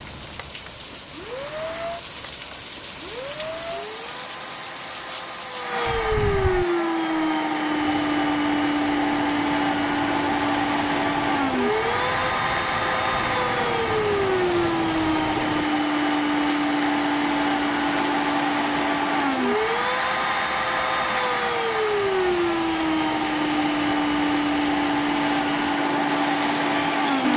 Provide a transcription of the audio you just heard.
(no speech)